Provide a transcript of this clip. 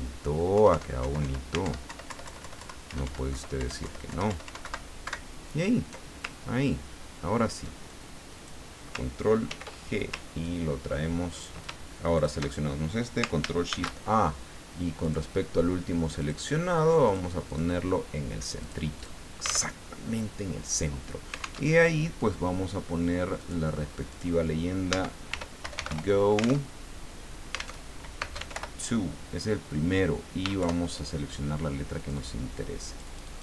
Ha quedado bonito. No puede usted decir que no. Y ahí, ahora sí. Control G y lo traemos. Ahora seleccionamos este, Control Shift A. Y con respecto al último seleccionado, vamos a ponerlo en el centrito. Exactamente en el centro. Y ahí pues vamos a poner la respectiva leyenda Go To. Es el primero. Y vamos a seleccionar la letra que nos interesa.